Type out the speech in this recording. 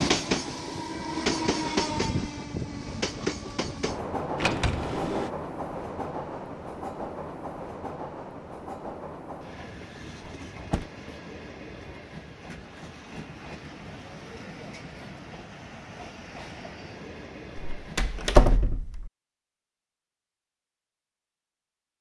(no speech)